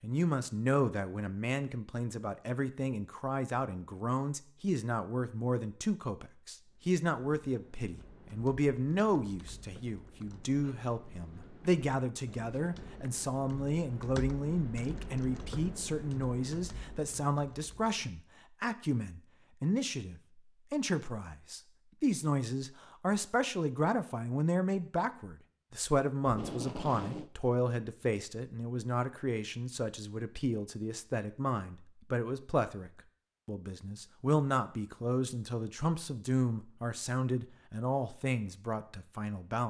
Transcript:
And you must know that when a man complains about everything and cries out and groans, he is not worth more than 2 kopecks. He is not worthy of pity, and will be of no use to you if you do help him. They gathered together and solemnly and gloatingly make and repeat certain noises that sound like discretion, acumen, initiative, enterprise. These noises are especially gratifying when they are made backward. The sweat of months was upon it, toil had defaced it, and it was not a creation such as would appeal to the aesthetic mind, but it was plethoric. Business will not be closed until the trumps of doom are sounded and all things brought to final balance.